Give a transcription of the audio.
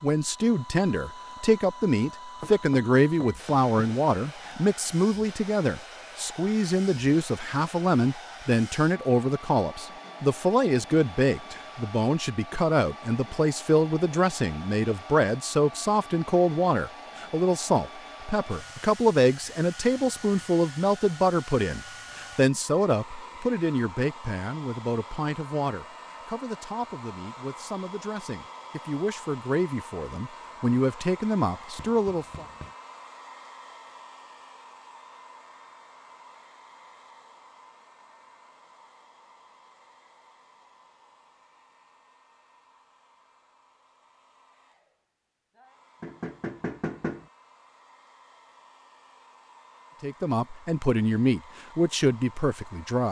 When stewed tender, take up the meat, thicken the gravy with flour and water, mix smoothly together. Squeeze in the juice of half a lemon, then turn it over the collops. The fillet is good baked. The bone should be cut out and the place filled with a dressing made of bread soaked soft in cold water. A little salt, pepper, a couple of eggs, and a tablespoonful of melted butter put in. Then sew it up, put it in your bake pan with about a pint of water. Cover the top of the meat with some of the dressing. If you wish for gravy for them, when you have taken them up, stir a little flour. Take them up and put in your meat, which should be perfectly dry.